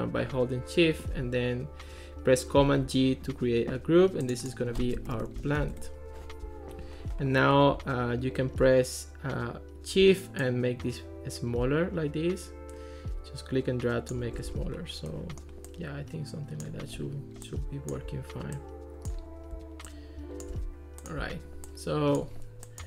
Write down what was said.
by holding Shift, and then press Command G to create a group, and this is going to be our plant. And now you can press Shift and make this smaller like this. Just click and drag to make it smaller. So yeah, I think something like that should be working fine. All right, so